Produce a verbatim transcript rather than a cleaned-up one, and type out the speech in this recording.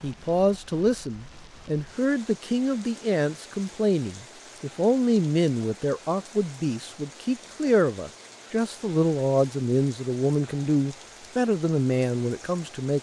He paused to listen, and heard the king of the ants complaining, "If only men with their awkward beasts would keep clear of us. Just the little odds and ends that a woman can do better than a man when it comes to make